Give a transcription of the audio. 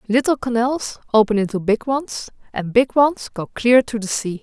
Little canals open into big ones, and big ones go clear to the sea.